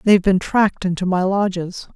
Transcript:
They've been tracked into my lodges.